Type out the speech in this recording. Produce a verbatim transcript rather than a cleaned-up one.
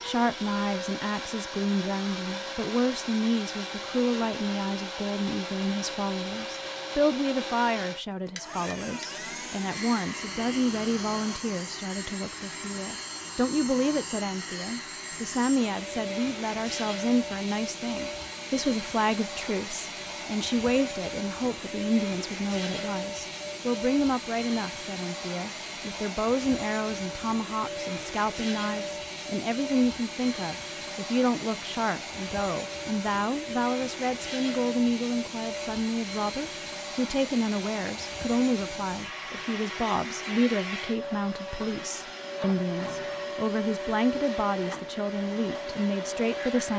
Sharp knives and axes gleamed round him, but worse than these was the cruel light in the eyes of Golden Eagle and his followers. "Build we the fire!" shouted his followers, and at once a dozen ready volunteers started to look for fuel. "Don't you believe it," said Anthea. "The Psammead said we'd let ourselves in for a nice thing." This was a flag of truce, and she waved it in the hope that the Indians would know what it was. "We'll bring them up right enough," said Anthea, "with their bows and arrows and tomahawks and scalping knives and everything you can think of, if you don't look sharp and go." "And thou, valorous Redskin?" Golden Eagle inquired suddenly of Robert, who, taken unawares, could only reply that he was Bobs, leader of the Cape Mounted Police, Indians, over whose blanketed bodies the children leaped and made straight for the